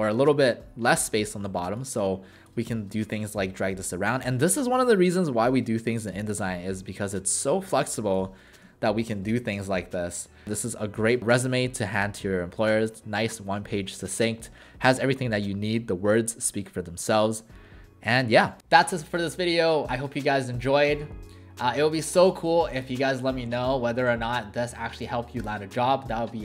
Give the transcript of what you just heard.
or a little bit less space on the bottom, so we can do things like drag this around. And this is one of the reasons why we do things in InDesign, is because it's so flexible that we can do things like this. This is a great resume to hand to your employers. Nice one-page, succinct, has everything that you need. The words speak for themselves. And yeah, that's it for this video. I hope you guys enjoyed. It would be so cool if you guys let me know whether or not this actually helped you land a job. That would be